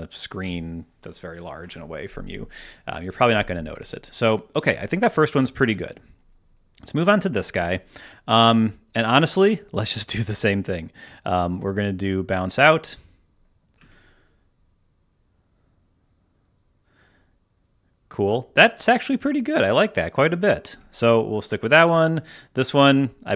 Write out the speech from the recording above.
screen that's very large and away from you, you're probably not going to notice it. So, okay, I think that first one's pretty good. Let's move on to this guy. And honestly, let's just do the same thing. We're going to do bounce out. Cool. That's actually pretty good. I like that quite a bit. So we'll stick with that one. This one,